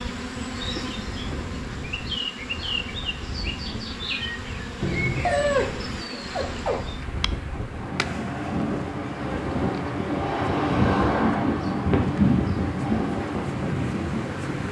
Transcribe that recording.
(no speech)